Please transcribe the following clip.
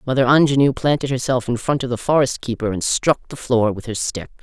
Mother Anjanou planted herself in front of the forest keeper and struck the floor with her stick.